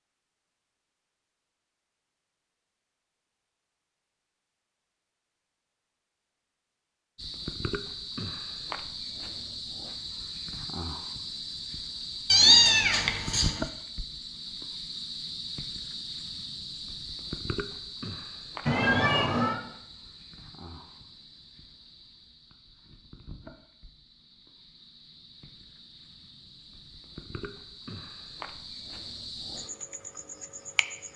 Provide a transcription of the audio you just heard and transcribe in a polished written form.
(no speech)